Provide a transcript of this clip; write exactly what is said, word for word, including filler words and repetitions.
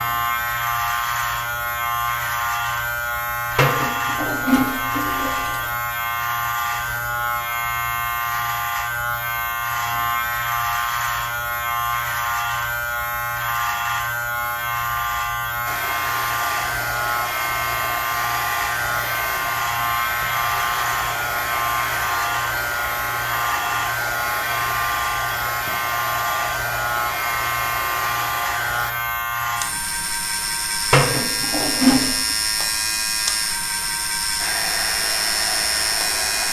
(no speech)